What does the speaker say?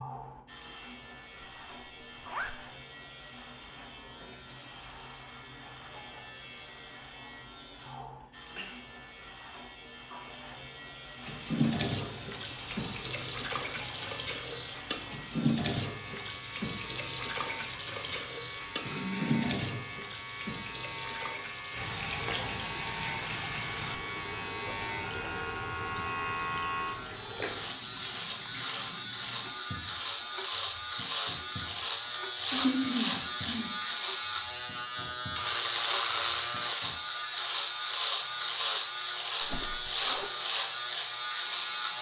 (no speech)